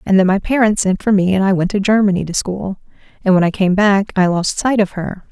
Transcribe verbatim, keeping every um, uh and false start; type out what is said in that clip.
And then my parents sent for me and I went to Germany to school. And when I came back, I lost sight of her.